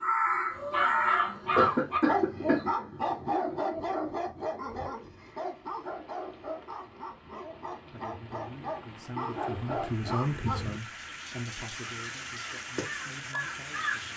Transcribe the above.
It sounded for him to his own concern, and the possibility was what most made him sorry for him.